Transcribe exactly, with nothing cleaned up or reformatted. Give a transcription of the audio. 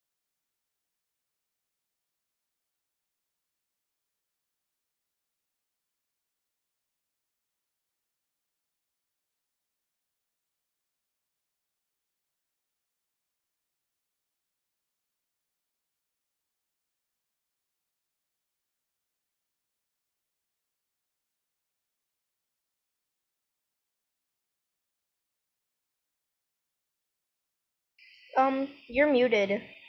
Um, you're muted.